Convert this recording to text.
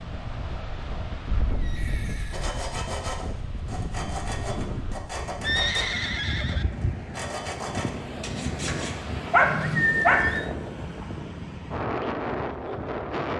(no speech)